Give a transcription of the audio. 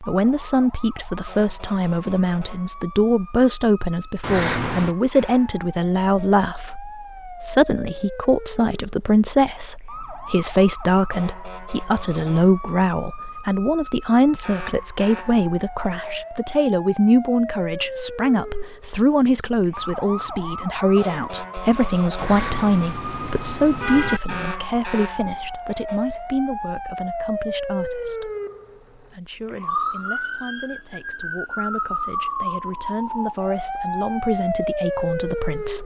But when the sun peeped for the first time over the mountains, the door burst open as before, and the wizard entered with a loud laugh. Suddenly he caught sight of the princess. His face darkened, he uttered a low growl, and one of the iron circlets gave way with a crash. The tailor, with newborn courage, sprang up, threw on his clothes with all speed, and hurried out. Everything was quite tiny, but so beautifully and carefully finished that it might have been the work of an accomplished artist. And sure enough, in less time than it takes to walk round a cottage, they had returned from the forest and Long presented the acorn to the prince.